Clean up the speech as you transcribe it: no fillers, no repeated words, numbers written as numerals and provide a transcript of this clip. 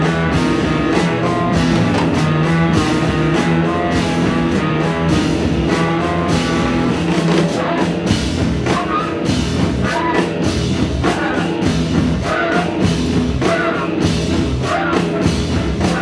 (no speech)